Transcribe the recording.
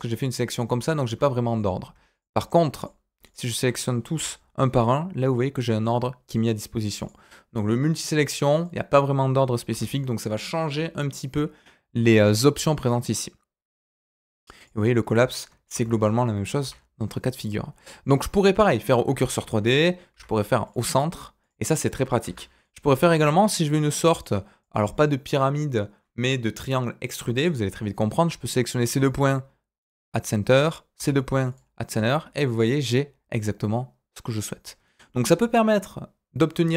que j'ai fait une sélection comme ça, donc j'ai pas vraiment d'ordre. Par contre, si je sélectionne tous un par un, là vous voyez que j'ai un ordre qui est mis à disposition. Donc le multisélection, il n'y a pas vraiment d'ordre spécifique, donc ça va changer un petit peu les options présentes ici. Et vous voyez, le collapse, c'est globalement la même chose dans notre cas de figure. Donc je pourrais pareil faire au curseur 3D, je pourrais faire au centre, et ça c'est très pratique. Je pourrais faire également, si je veux une sorte, alors pas de pyramide, mais de triangle extrudé, vous allez très vite comprendre, je peux sélectionner ces 2 points at center, ces 2 points at center, et vous voyez, j'ai exactement ce que je souhaite. Donc ça peut permettre d'obtenir